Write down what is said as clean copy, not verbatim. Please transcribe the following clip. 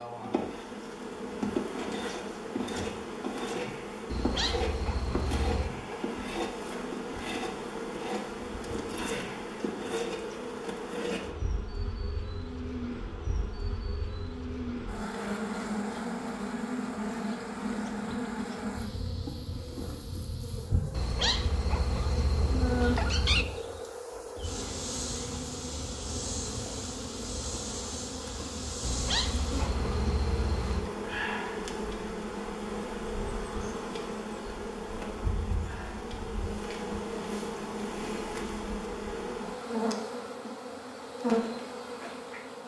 (no speech)